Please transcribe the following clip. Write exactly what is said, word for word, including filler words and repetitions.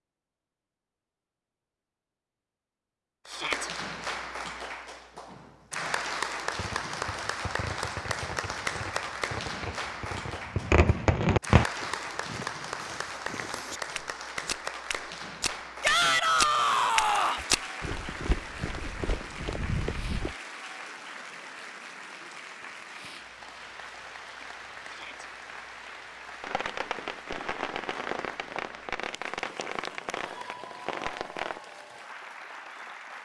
(no speech)